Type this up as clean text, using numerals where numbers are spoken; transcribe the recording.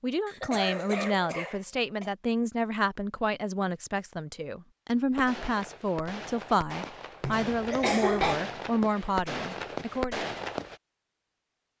We do not claim originality for the statement that things never happen quite as one expects them to, and from 4:30 till 5, either a little more work or more pottery, accordingly.